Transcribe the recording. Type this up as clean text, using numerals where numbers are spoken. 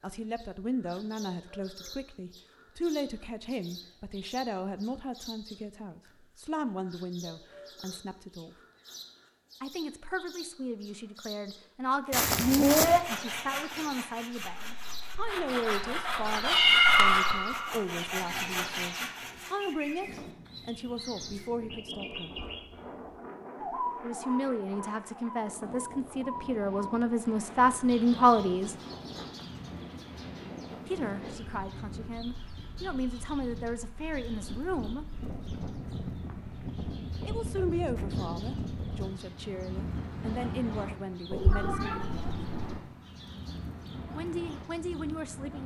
As he leapt at the window, Nana had closed it quickly, too late to catch him, but his shadow had not had time to get out. Slam went the window and snapped it off. I think it's perfectly sweet of you, she declared, and I'll get up and she sat with him on the side of the bed. I know where it is, Father, Sandy cried, always glad to be assertive. I'll bring it. And she was off before he could stop her. It was humiliating to have to confess that this conceit of Peter was one of his most fascinating qualities. Peter, she cried, punching him, you don't mean to tell me that there is a fairy in this room? It will soon be over, Father, John said cheerily, and then in rushed Wendy with the medicine. Wendy, when you were sleeping,